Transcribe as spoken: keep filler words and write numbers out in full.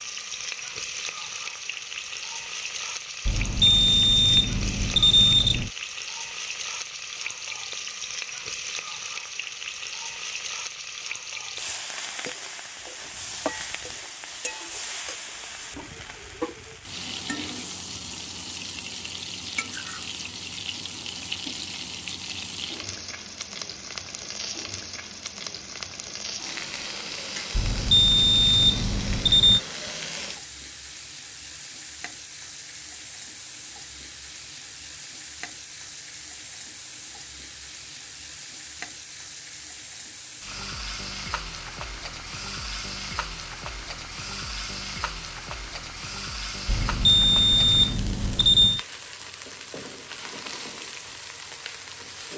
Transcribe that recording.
(no speech)